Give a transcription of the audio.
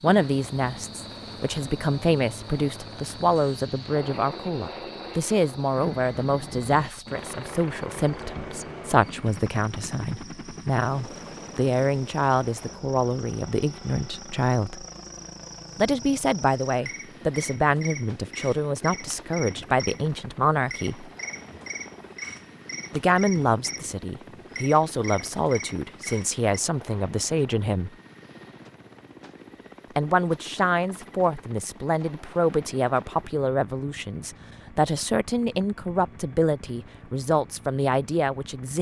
One of these nests, which has become famous, produced the swallows of the Bridge of Arcola. This is, moreover, the most disastrous of social symptoms. Such was the countersign. Now, the erring child is the corollary of the ignorant child. Let it be said, by the way, that this abandonment of children was not discouraged by the ancient monarchy. The gamin loves the city. He also loves solitude, since he has something of the sage in him, and one which shines forth in the splendid probity of our popular revolutions, that a certain incorruptibility results from the idea which exists